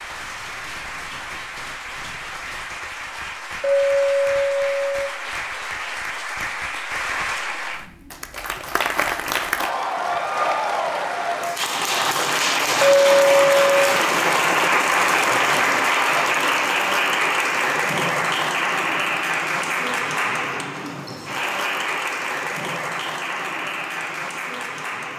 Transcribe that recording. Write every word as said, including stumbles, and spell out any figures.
(no speech)